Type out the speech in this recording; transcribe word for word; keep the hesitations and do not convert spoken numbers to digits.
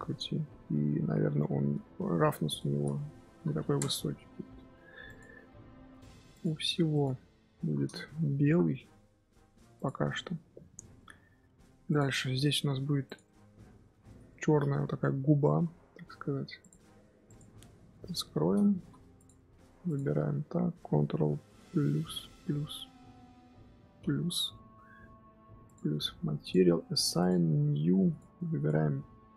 крути. И, наверное, он рафнус у него не такой высокий. У всего будет белый пока что. Дальше здесь у нас будет черная вот такая губа, так сказать. Скроем. Выбираем так. Ctrl плюс плюс плюс плюс Material Assign New. Выбираем